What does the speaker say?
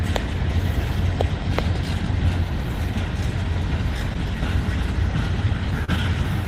(no speech)